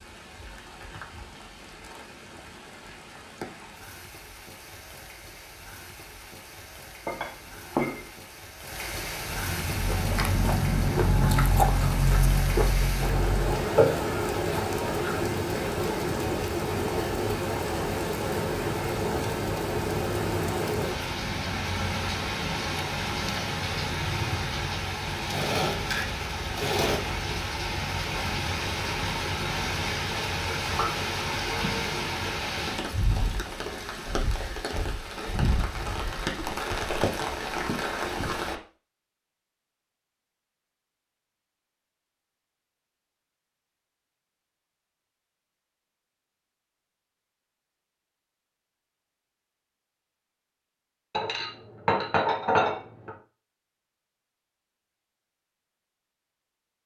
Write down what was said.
(no speech)